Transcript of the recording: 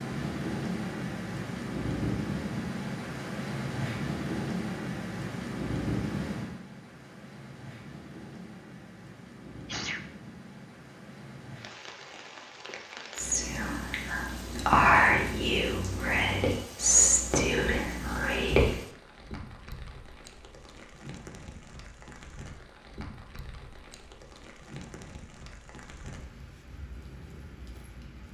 Are you ready, student lady?